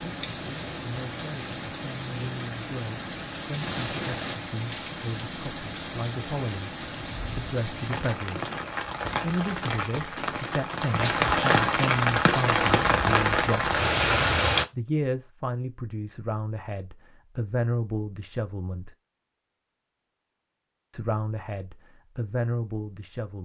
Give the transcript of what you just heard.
Like the following, addressed to the President. In addition to this, the said things the years finally produce around a head a venerable dishevelment.